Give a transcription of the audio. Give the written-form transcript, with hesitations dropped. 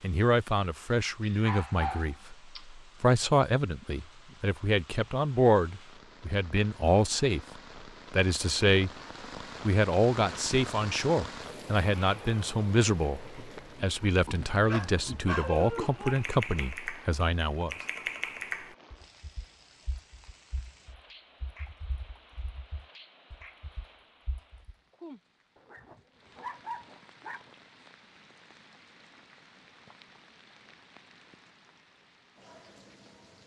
and here I found a fresh renewing of my grief. For I saw evidently that if we had kept on board, we had been all safe. That is to say, we had all got safe on shore, and I had not been so miserable as to be left entirely destitute of all comfort and company as I now was.